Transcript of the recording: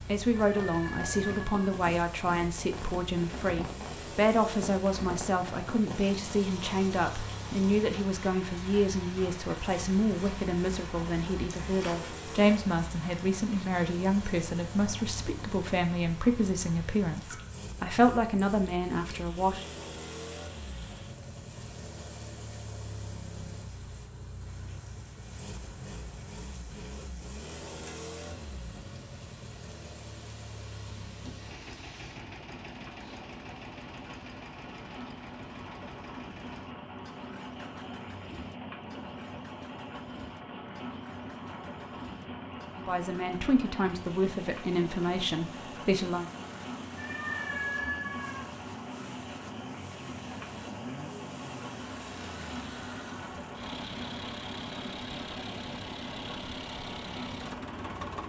As we rode along, I settled upon the way I'd try and set poor Jim free. Bad off as I was myself, I couldn't bear to see him chained up, and knew that he was going for years and years to a place more wicked and miserable than he'd ever heard of. James Marsden had recently married a young person of most respectable family and prepossessing appearance. I felt like another man after a wash. Buys a man 20 times the worth of it in information, let alone.